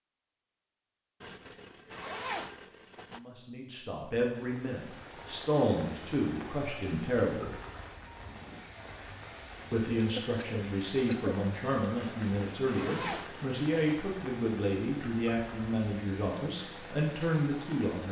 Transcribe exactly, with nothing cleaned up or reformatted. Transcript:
Must needs stop every minute. Stallings, too, crushed him terribly. With the instructions received from Moncharmin a few minutes earlier, Mercier took the good lady to the acting manager's office and turned the key on her.